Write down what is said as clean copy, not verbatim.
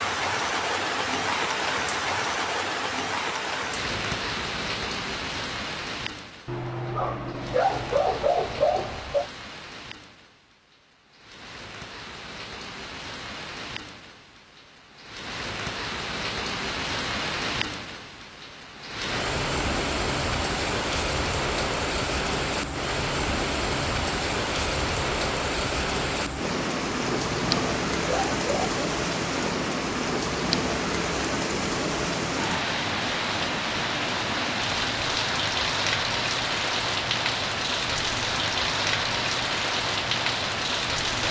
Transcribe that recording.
(no speech)